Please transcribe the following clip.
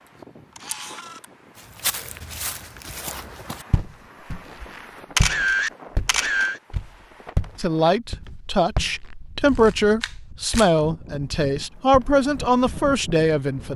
To light, touch, temperature, smell, and taste are present on the first day of infancy.